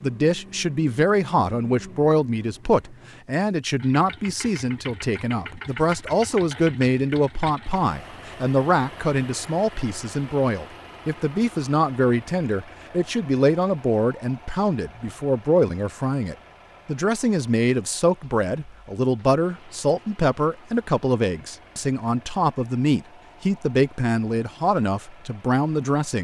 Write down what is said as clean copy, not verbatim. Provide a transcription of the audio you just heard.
The dish should be very hot on which broiled meat is put, and it should not be seasoned till taken up. The breast also is good made into a pot pie, and the rack cut into small pieces and broiled. If the beef is not very tender, it should be laid on a board and pounded before broiling or frying it. The dressing is made of soaked bread, a little butter, salt and pepper, and a couple of eggs. Dressing on top of the meat. Heat the bake pan lid hot enough to brown the dressing.